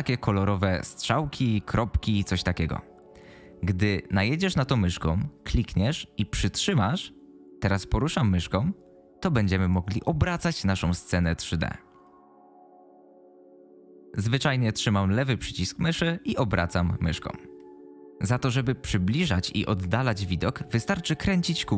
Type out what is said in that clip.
takie kolorowe strzałki, kropki, coś takiego. Gdy najedziesz na to myszką, klikniesz i przytrzymasz, teraz poruszam myszką, to będziemy mogli obracać naszą scenę 3D. Zwyczajnie trzymam lewy przycisk myszy i obracam myszką. Za to, żeby przybliżać i oddalać widok, wystarczy kręcić kółkiem